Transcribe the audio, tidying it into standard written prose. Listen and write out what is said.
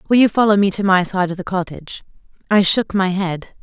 Will you follow me to my side of the cottage?" I shook my head.